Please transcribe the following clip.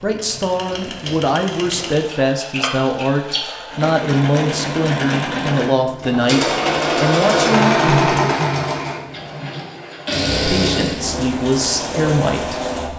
Bright star, would I were steadfast as thou art, not in lone splendor hang aloft the night, and watching patience sleepless ere might